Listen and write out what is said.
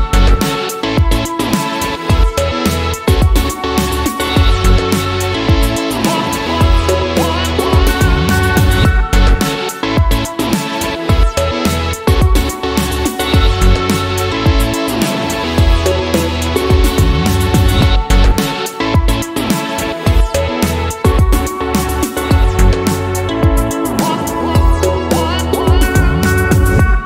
(no speech)